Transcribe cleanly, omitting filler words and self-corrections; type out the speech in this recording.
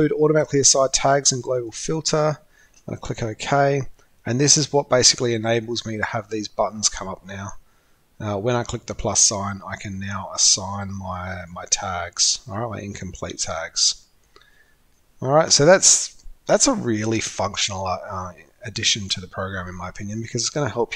automatically assign tags and global filter. I'm going to click OK, and this is what basically enables me to have these buttons come up now. When I click the plus sign, I can now assign my tags, all right, my incomplete tags. All right, so that's a really functional addition to the program, in my opinion, because it's going to help